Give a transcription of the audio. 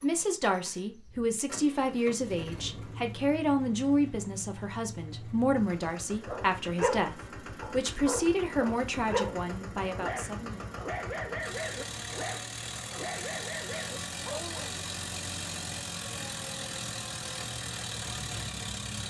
Mrs. Darcy, who was 65 years of age, had carried on the jewelry business of her husband, Mortimer Darcy, after his death, which preceded her more tragic one by about 7 years.